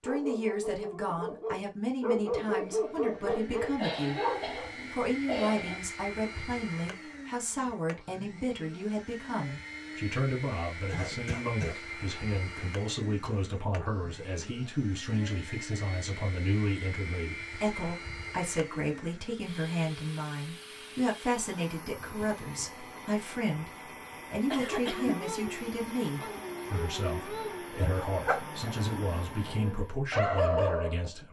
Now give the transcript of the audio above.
During the years that have gone, I have many times wondered what had become of you. For in your writings I read plainly how soured and embittered you had become. She turned to Bob, but at the same moment his hand convulsively closed upon hers as he too strangely fixed his eyes upon the newly entered lady. Ethel, I said gravely, taking her hand in mine, you have fascinated Dick Carruthers, my friend, and you will treat him as you treated me. For herself, and her heart, such as it was, became proportionately embittered against him.